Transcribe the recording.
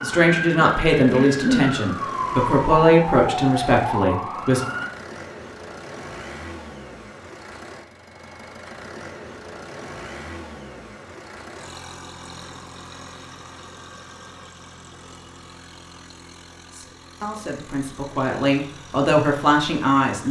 The stranger did not pay them the least attention, but Corporeally approached him respectfully, said the principal quietly, although her flashing eyes